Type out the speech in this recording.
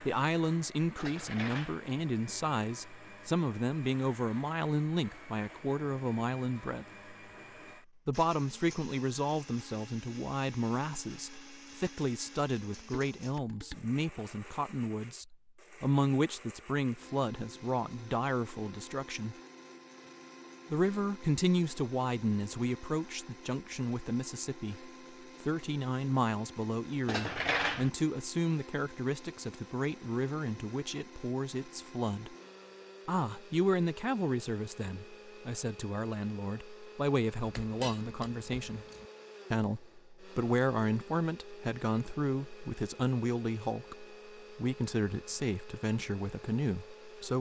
The islands increase in number and in size, some of them being over a mile in length by 1/4 of a mile in breadth. The bottoms frequently resolve themselves into wide morasses, thickly studded with great elms, maples, and cottonwoods, among which the spring flood has wrought direful destruction. The river continues to widen as we approach the junction with the Mississippi, 39 miles below Erie, and to assume the characteristics of the great river into which it pours its flood. "Ah, you were in the cavalry service then," I said to our landlord, by way of helping along the conversation. Channel, but where our informant had gone through with his unwieldy hulk, we considered it safe to venture with a canoe